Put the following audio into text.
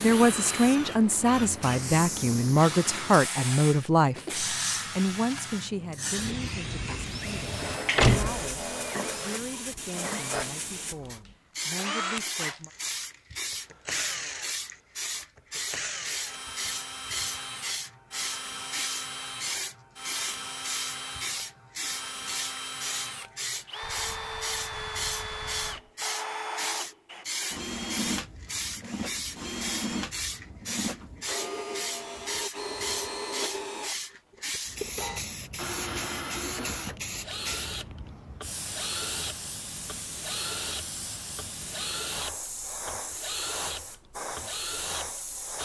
There was a strange, unsatisfied vacuum in Margaret's heart and mode of life. And once when she had dimly hinted this freedom, wearied with dancing the night before, languidly spoke.